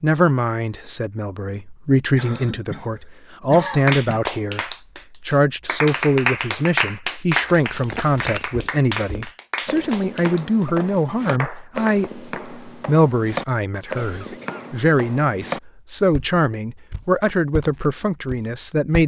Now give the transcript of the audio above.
"Never mind," said Melbury, retreating into the court. "I'll stand about here." Charged so fully with his mission, he shrank from contact with anybody. "Certainly I would do her no harm. Melbury's eye met hers. "Very nice, so charming," were uttered with a perfunctoriness that made